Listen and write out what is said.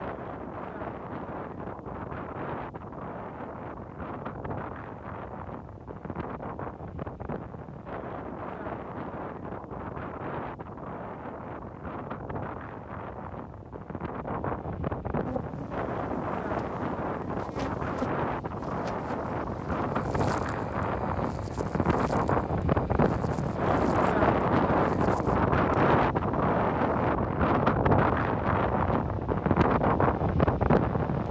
(no speech)